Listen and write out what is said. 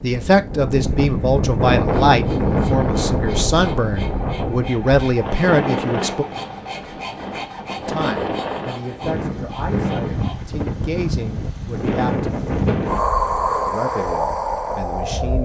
The effect of this beam of ultraviolet light in the form of severe sunburn would be readily apparent if you exposed time, and the effects of your eyesight and continued gazing would be apt to rapidly, and the machine